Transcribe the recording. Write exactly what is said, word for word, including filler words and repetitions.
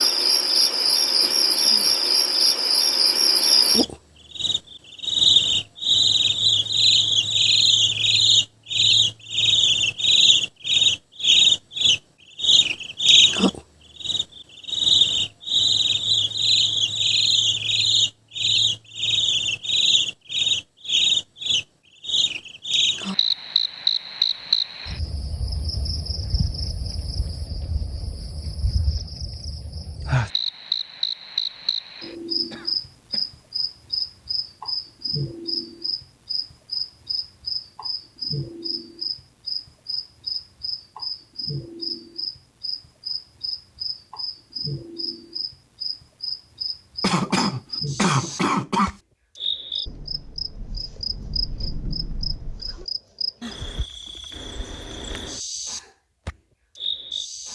(no speech)